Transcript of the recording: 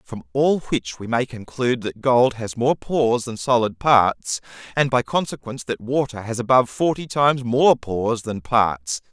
from all which we may conclude that gold has more pores than solid parts, and by consequence that water has above 40 times more pores than parts.